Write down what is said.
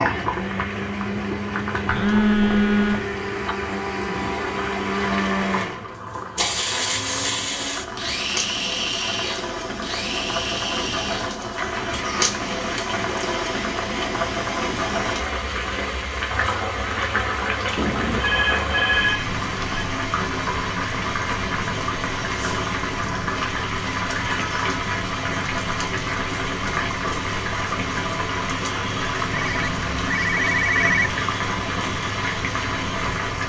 (no speech)